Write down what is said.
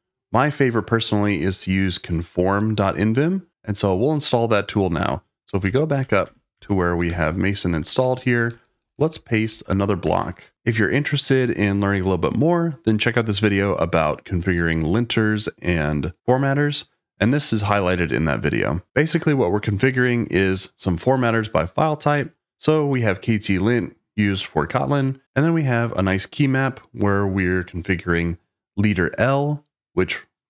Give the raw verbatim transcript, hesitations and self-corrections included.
My favorite personally is to use conform.invim. And so we'll install that tool now. So if we go back up to where we have Mason installed here, let's paste another block. If you're interested in learning a little bit more, then check out this video about configuring linters and formatters. And this is highlighted in that video. Basically what we're configuring is some formatters by file type. So we have KTLint used for Kotlin, and then we have a nice key map where we're configuring leader L, which